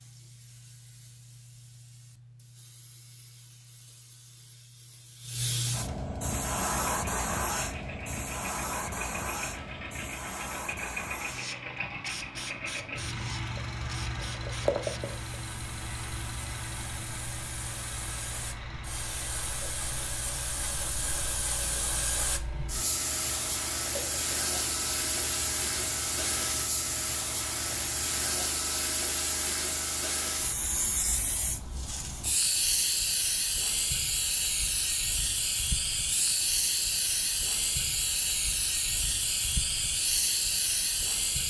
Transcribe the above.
(no speech)